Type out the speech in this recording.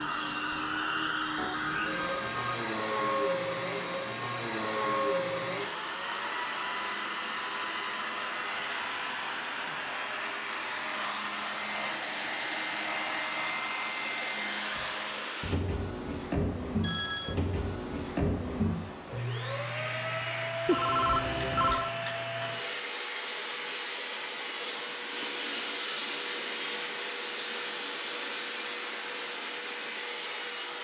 (no speech)